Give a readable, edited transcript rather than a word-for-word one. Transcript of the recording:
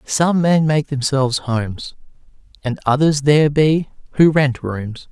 Some men make themselves homes, and others there be who rent rooms.